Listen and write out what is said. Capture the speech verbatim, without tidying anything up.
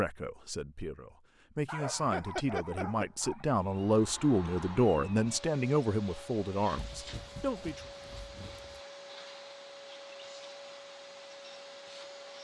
Greco, said Piero, making a sign to Tito that he might sit down on a low stool near the door, and then standing over him with folded arms. Don't be